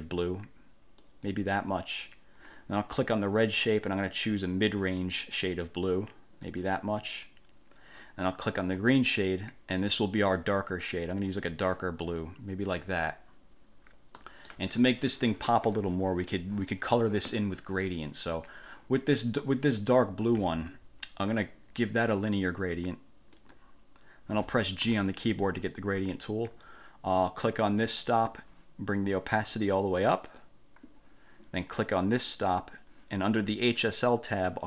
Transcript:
blue, maybe that much. Then I'll click on the red shape and I'm going to choose a mid-range shade of blue, maybe that much. And I'll click on the green shade, and this will be our darker shade. I'm going to use like a darker blue, maybe like that. And to make this thing pop a little more, we could color this in with gradient. So with this dark blue one, I'm going to give that a linear gradient. Then I'll press G on the keyboard to get the gradient tool. Click on this stop, bring the opacity all the way up. Then click on this stop, and under the HSL tab,